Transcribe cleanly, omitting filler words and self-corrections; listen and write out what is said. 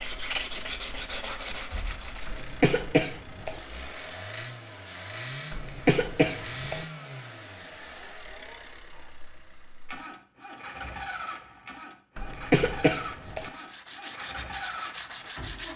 (no speech)